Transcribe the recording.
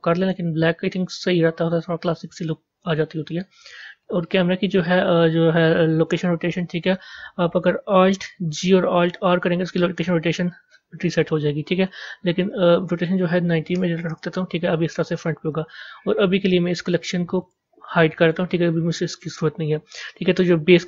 कर लें, लेकिन ब्लैक आई थिंक सही रहता है, थोड़ा क्लासिक सी लुक आ जाती होती है। और कैमरा की जो है लोकेशन रोटेशन, ठीक है, आप अगर Alt G और Alt R करेंगे इसकी लोकेशन रोटेशन रीसेट हो जाएगी, ठीक है। लेकिन रोटेशन जो है 90 में रख देता हूँ, ठीक है। अभी इस तरह से फ्रंट पे होगा और अभी के लिए मैं इस कलेक्शन को हाइड करता हूँ, ठीक है। अभी मुझे इसकी जरूरत नहीं है, ठीक है। तो जो बेस